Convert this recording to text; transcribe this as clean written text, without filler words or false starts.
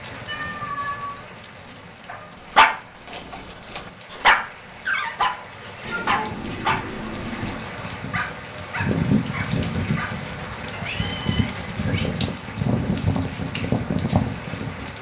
(no speech)